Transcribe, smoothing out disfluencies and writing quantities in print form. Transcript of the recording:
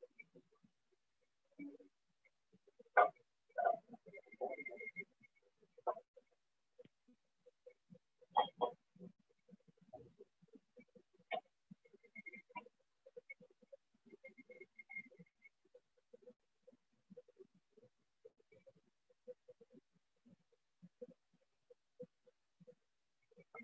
(no speech)